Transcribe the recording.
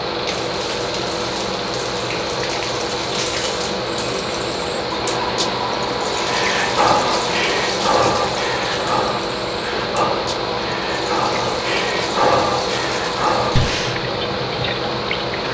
(no speech)